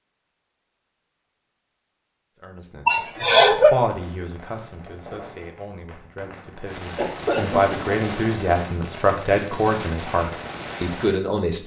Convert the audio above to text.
Earnestness, quality he was accustomed to associate only with the dread stupidity, and by the great enthusiasm that struck dead chords in his heart. He's good and honest.